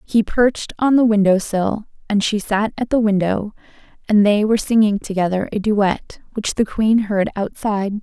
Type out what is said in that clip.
He perched on the windowsill, and she sat at the window, and they were singing together a duet, which the queen heard outside.